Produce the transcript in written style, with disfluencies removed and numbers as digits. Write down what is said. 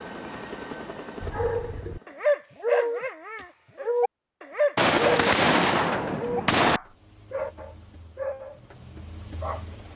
(no speech)